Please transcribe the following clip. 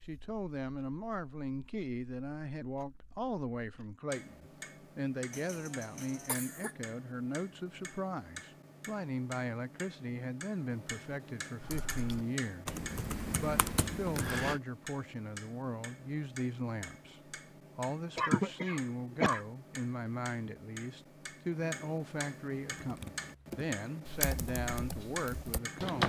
She told them in a marveling key that I had walked all the way from Clayton. Then they gathered about me and echoed her notes of surprise. Lighting by electricity had then been perfected for 15 years, but still the larger portion of the world used these lamps. All this first scene will go, in my mind at least, to that olfactory accompaniment. Then sat down to work with a comb